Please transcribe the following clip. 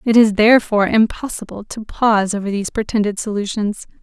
It is therefore impossible to pause over these pretended solutions.